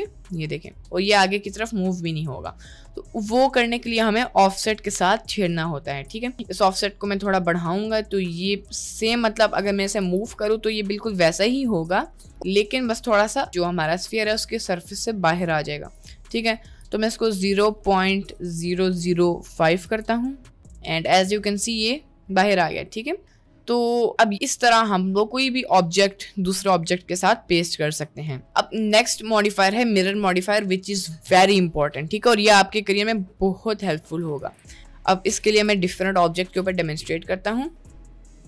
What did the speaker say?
ये देखें, और ये आगे की तरफ मूव भी नहीं होगा। तो वो करने के लिए हमें ऑफसेट के साथ छेड़ना होता है, ठीक है। इस ऑफसेट को मैं थोड़ा बढ़ाऊंगा तो ये सेम, मतलब अगर मैं इसे मूव करूँ तो ये बिल्कुल वैसा ही होगा, लेकिन बस थोड़ा सा जो हमारा स्फीयर है उसके सरफेस से बाहर आ जाएगा, ठीक है। तो मैं इसको 0.005 करता हूँ and as you can see ये बाहर आ गया, ठीक है। तो अब इस तरह हम लोग कोई भी ऑब्जेक्ट दूसरे ऑब्जेक्ट के साथ पेस्ट कर सकते हैं। अब नेक्स्ट मॉडिफायर है mirror modifier, which is very important, ठीक है, और ये आपके करियर में बहुत हेल्पफुल होगा। अब इसके लिए मैं डिफरेंट ऑब्जेक्ट के ऊपर डेमोन्स्ट्रेट करता हूँ।